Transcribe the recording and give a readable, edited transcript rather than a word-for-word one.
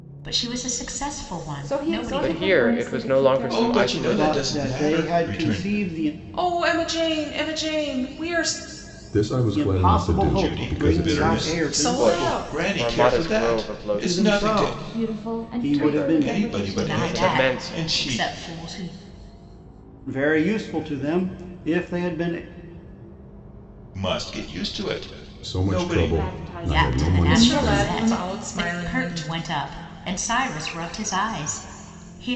But she was a successful one. So but here, it was no longer some isolated... that doesn't matter. They had conceived the... Oh, Emma Jane, we are... This I was planning on to do, because of bitterness. Sold out. Granny, careful that. It's nothing to... Beautiful and he would have been anybody but him. And she... Except fools who... Very useful to them, if they had been... Must get used to it. So much trouble. Yeah, to the natural set, the curtain went up, and Cyrus rubbed his eyes.